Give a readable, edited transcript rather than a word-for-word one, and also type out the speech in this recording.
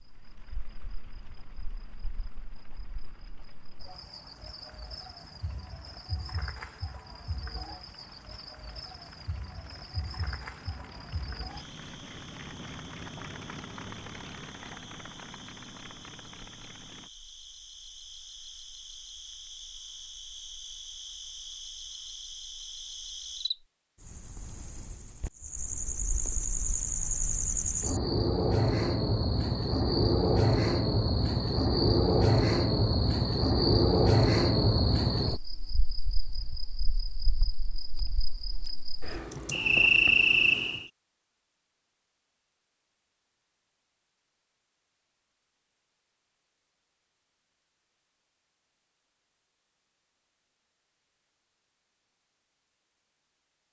(no speech)